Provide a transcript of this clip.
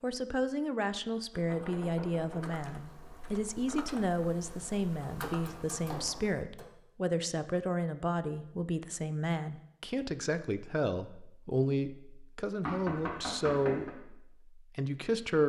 For supposing a rational spirit be the idea of a man, it is easy to know what is the same man be the same spirit, whether separate or in a body, will be the same man. Can't exactly tell, only Cousin Helen looked so... And you kissed her